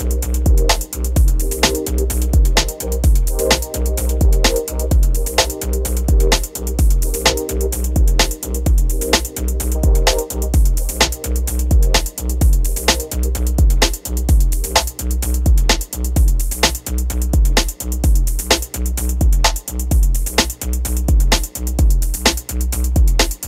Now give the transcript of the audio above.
(no speech)